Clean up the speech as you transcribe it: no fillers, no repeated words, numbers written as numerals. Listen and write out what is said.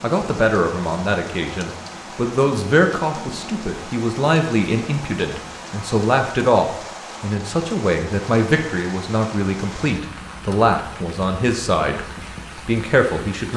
I got the better of him on that occasion, but though Zverkov was stupid, he was lively and impudent, and so laughed it off, and in such a way that my victory was not really complete. The laugh was on his side. Being careful, he should not